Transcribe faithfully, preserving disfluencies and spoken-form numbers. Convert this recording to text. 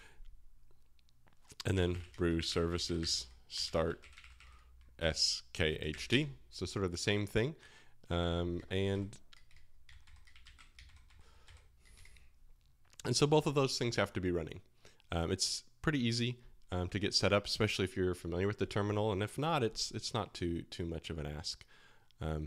And then brew services start S K H T. So sort of the same thing. Um, and and so both of those things have to be running. Um, it's pretty easy um, to get set up, especially if you're familiar with the terminal. And if not, it's it's not too too much of an ask. Um,